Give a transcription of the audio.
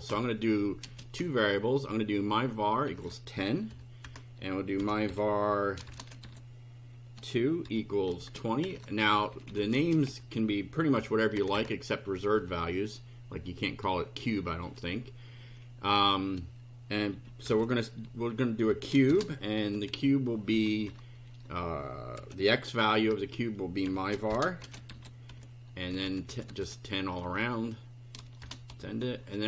So I'm going to do two variables. I'm going to do my var equals 10, and we'll do my var 2 equals 20. Now the names can be pretty much whatever you like except reserved values. Like you can't call it cube, I don't think. And so we're gonna do a cube, and the cube will be the x value of the cube will be my var, and then just 10 all around. Send it, and then